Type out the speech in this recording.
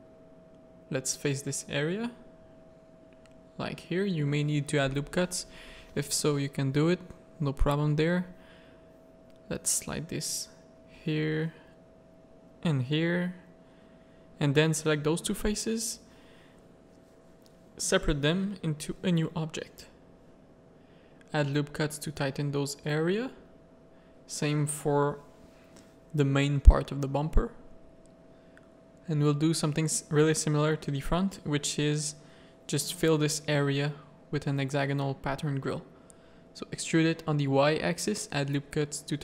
Let's face this area. Like here, you may need to add loop cuts. If so, you can do it, no problem there. Let's slide this here and here, and then select those two faces, separate them into a new object. Add loop cuts to tighten those area. Same for the main part of the bumper. And we'll do something really similar to the front, which is just fill this area with an hexagonal pattern grill. So extrude it on the Y-axis, add loop cuts to